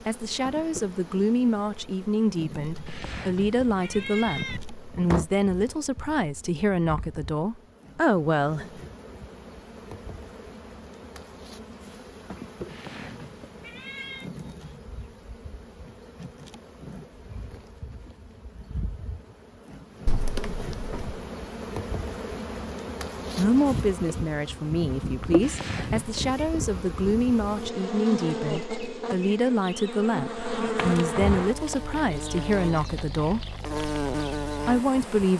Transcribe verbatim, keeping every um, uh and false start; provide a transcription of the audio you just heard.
As the shadows of the gloomy March evening deepened, Alida lighted the lamp, and was then a little surprised to hear a knock at the door. Oh, well. No more business marriage for me, if you please. As the shadows of the gloomy March evening deepened, Alida lighted the lamp, and was then a little surprised to hear a knock at the door. I won't believe